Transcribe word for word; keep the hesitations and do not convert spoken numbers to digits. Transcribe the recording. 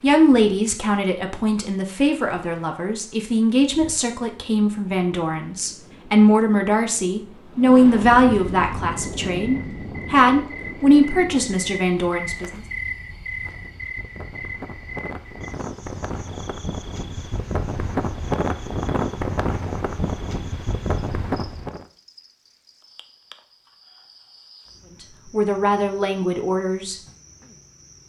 Young ladies counted it a point in the favor of their lovers if the engagement circlet came from Van Doren's, and Mortimer Darcy, knowing the value of that class of trade, had, when he purchased Mister Van Doren's business, were the rather languid orders.